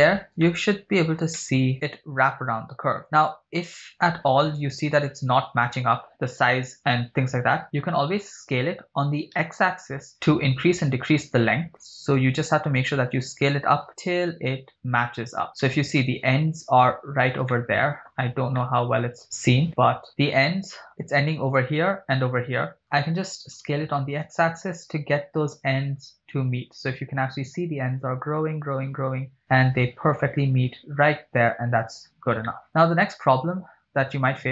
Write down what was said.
Here, you should be able to see it wrap around the curve. Now, if at all you see that it's not matching up, the size and things like that, you can always scale it on the x-axis to increase and decrease the length. So you just have to make sure that you scale it up till it matches up. So if you see the ends are right over there, I don't know how well it's seen, but the ends, it's ending over here and over here. I can just scale it on the x-axis to get those ends to meet. So if you can actually see, the ends are growing, and they perfectly meet right there, and that's good enough. Now the next problem that you might face